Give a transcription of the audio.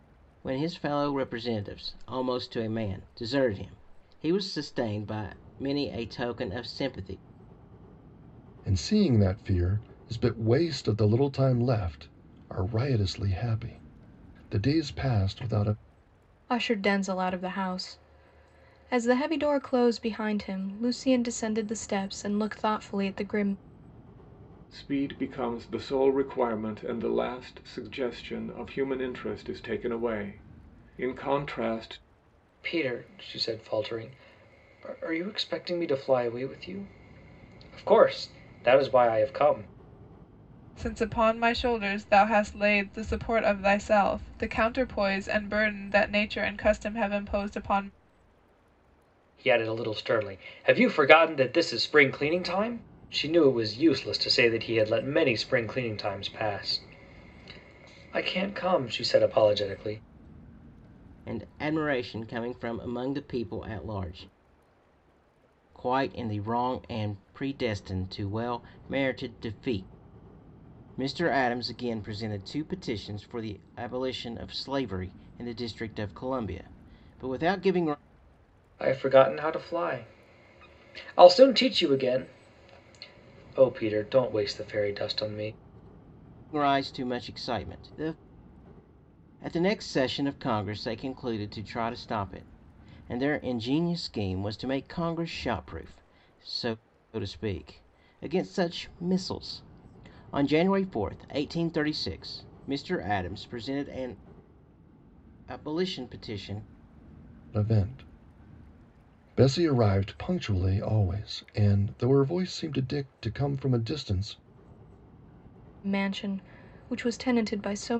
When his fellow representatives, almost to a man, deserted him, he was sustained by many a token of sympathy. And seeing that fear is but waste of the little time left, are riotously happy. The days passed without a... ushered Denzil out of the house. As the heavy door closed behind him, Lucian descended the steps and looked thoughtfully at the grim... Speed becomes the sole requirement, and the last suggestion of human interest is taken away. In contrast... Peter, she said, faltering, are you expecting me to fly away with you? Of course, that is why I have come. Since upon my shoulders thou hast laid the support of thyself, the counterpoise and burden that nature and custom have imposed upon me. He added a little sternly, have you forgotten that this is spring cleaning time? She knew it was useless to say that he had let many spring cleaning times pass. I can't come, she said apologetically. And admiration coming from among the people at large. Quite in the wrong and predestined to well-merited defeat. Mr. Adams again presented 2 petitions for the abolition of slavery in the District of Columbia, but without giving... I have forgotten how to fly. I'll soon teach you again. Oh, Peter, don't waste the fairy dust on me. Rise to much excitement. At the next session of Congress they concluded to try to stop it, and their ingenious scheme was to make Congress shot-proof, so to speak, against such missiles. On January 4th, 1836, Mr. Adams presented an abolition petition. Event. Bessie arrived punctually always, and though her voice seemed to Dick to come from a distance, mansion, which was tenanted by so